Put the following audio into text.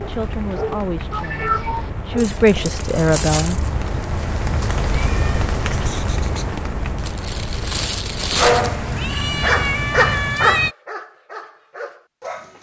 Chiltern was always generous. She was gracious to Arabella.